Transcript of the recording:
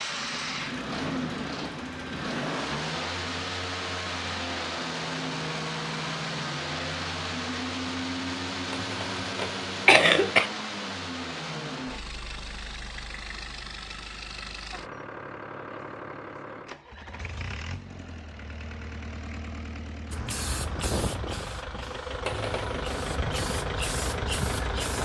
(no speech)